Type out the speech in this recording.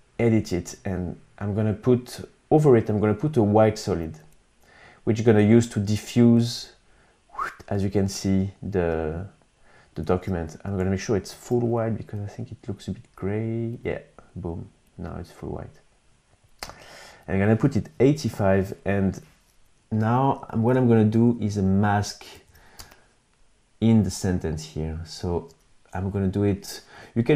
edit it, and I'm going to put over it, I'm going to put a white solid, which I'm going to use to diffuse, as you can see, the document. I'm going to make sure it's full white because I think it looks a bit gray. Yeah, boom, now it's full white. And I'm going to put it 85, and now what I'm going to do is a mask in the sentence here. So I'm going to do it, you can